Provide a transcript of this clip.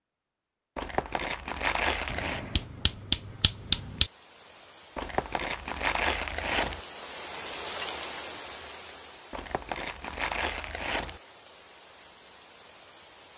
(no speech)